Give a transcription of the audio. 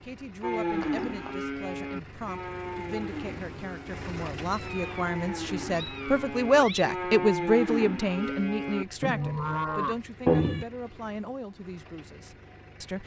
Katie drew up in evident displeasure and prompt to vindicate her character for more lofty acquirements. She said, "Perfectly well, Jack. It was bravely obtained and neatly extracted. But don't you think I had better apply an oil to these bruises?"